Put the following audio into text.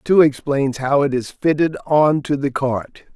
2 explains how it is fitted onto the cart.